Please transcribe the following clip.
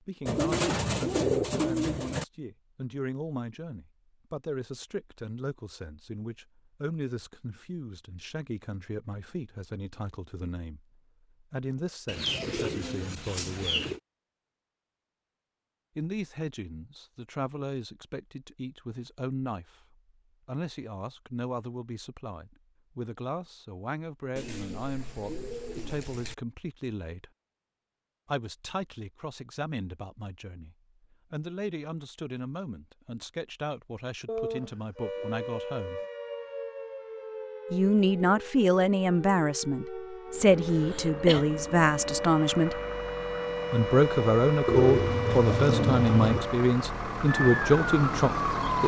Speaking largely, I live in Monastier, and during all my journey. But there is a strict and local sense in which only this confused and shaggy country at my feet has any title to the name. And in this sense, as you see, employ the word. In these hedge inns, the traveller is expected to eat with his own knife. Unless he ask, no other will be supplied. With a glass, a wang of bread and an iron fork, the table is completely laid. I was tightly cross-examined about my journey, and the lady understood in a moment and sketched out what I should put into my book when I got home. "You need not feel any embarrassment," said he to Billy's vast astonishment, and broke of her own accord, for the first time in my experience, into a jolting trot